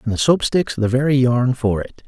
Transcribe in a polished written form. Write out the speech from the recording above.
and the soap sticks the very yarn for it.